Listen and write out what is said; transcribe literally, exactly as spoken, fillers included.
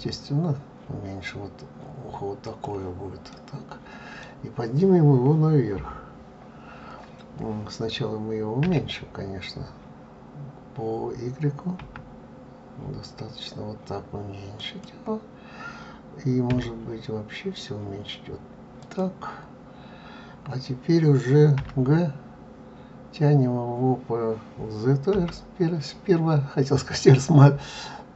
Естественно, меньше вот, вот такое будет. Так. И поднимем его наверх. Сначала мы его уменьшим, конечно, по Y. Достаточно вот так уменьшить его. И может быть вообще все уменьшить вот так. А теперь уже G. Тянем его по Z. Сперва хотел сказать